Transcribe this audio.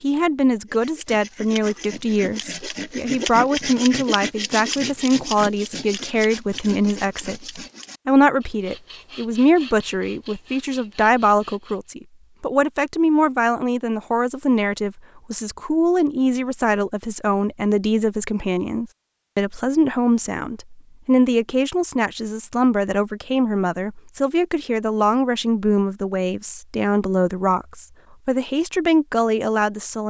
He had been as good as dead for nearly 50 years, yet he brought with him into life exactly the same qualities he had carried with him in his exit. I will not repeat it. It was mere butchery, with features of diabolical cruelty. But what affected me more violently than the horrors of the narrative was his cool and easy recital of his own and the deeds of his companions. It had a pleasant home sound, and in the occasional snatches of slumber that overcame her mother, Sylvia could hear the long rushing boom of the waves down below the rocks, or the hay-stripping gully allowed the sullen